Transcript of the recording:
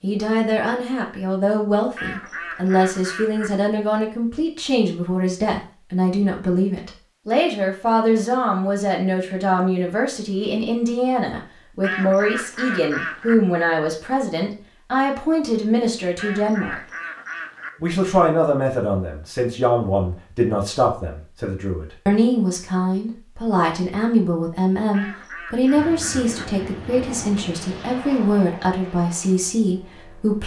He died there unhappy, although wealthy, unless his feelings had undergone a complete change before his death, and I do not believe it. Later, Father Zahm was at Notre Dame University in Indiana with Maurice Egan, whom, when I was president, I appointed minister to Denmark. We shall try another method on them, since yon one did not stop them, said the Druid. Ernie was kind, polite, and amiable with M.M., but he never ceased to take the greatest interest in every word uttered by C.C., who